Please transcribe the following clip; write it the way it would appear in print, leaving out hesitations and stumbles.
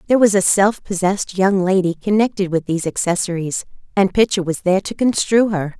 There was a self-possessed young lady connected with these accessories, and Pitcher was there to construe her.